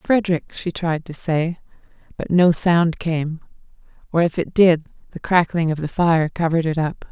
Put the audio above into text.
"Frederick," she tried to say, but no sound came, or if it did, the crackling of the fire covered it up.